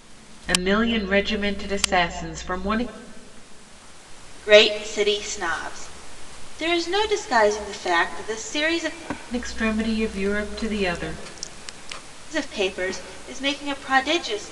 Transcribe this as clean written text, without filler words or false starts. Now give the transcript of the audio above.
1,000,000 regimented assassins from one... Great city snobs. There is no disguising the fact that this series of... extremity of Europe to the other... of papers is making a prodigious